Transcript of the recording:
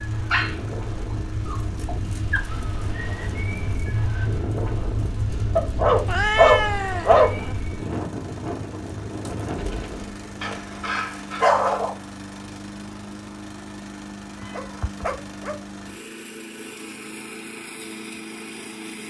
(no speech)